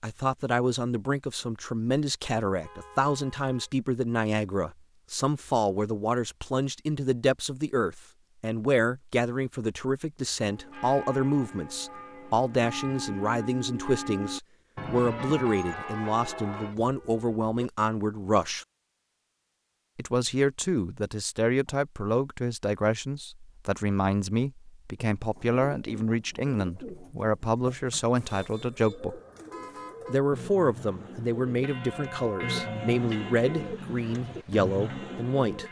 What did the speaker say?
I thought that I was on the brink of some tremendous cataract 1,000 times deeper than Niagara, some fall where the waters plunged into the depths of the earth, and where, gathering for the terrific descent, all other movements, all dashings and writhings and twistings, were obliterated and lost in the one overwhelming onward rush. It was here, too, that his stereotype prologue to his digressions, "That Reminds Me," became popular and even reached England, where a publisher so entitled a joke book. There were 4 of them, and they were made of different colors, namely red, green, yellow, and white.